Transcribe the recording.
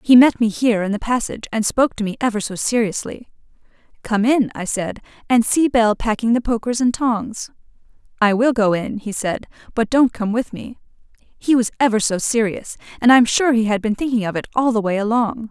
He met me here in the passage and spoke to me ever so seriously. "Come in," I said, "and see Belle packing the pokers and tongs." "I will go in," he said, "but don't come with me." He was ever so serious, and I'm sure he had been thinking of it all the way along.